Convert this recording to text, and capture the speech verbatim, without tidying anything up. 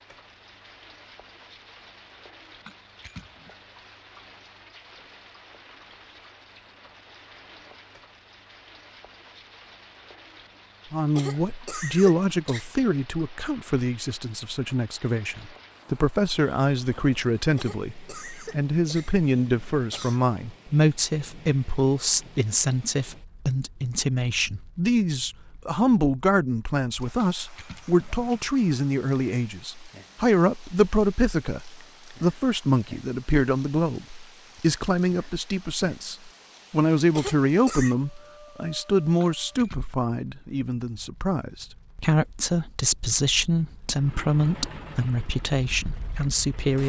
On what geological theory to account for the existence of such an excavation? The professor eyes the creature attentively, and his opinion differs from mine. Motive, impulse, incentive, and intimation. These humble garden plants with us were tall trees in the early ages. Higher up, the Protopitheca, the first monkey that appeared on the globe, is climbing up the steep ascents. When I was able to reopen them, I stood more stupefied even than surprised. Character, disposition, temperament, and reputation. Can superior